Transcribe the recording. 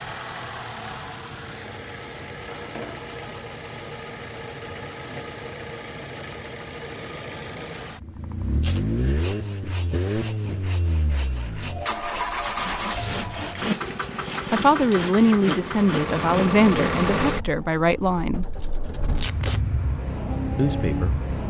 My father is lineally descended of Alexander and of Hector by right line. Newspaper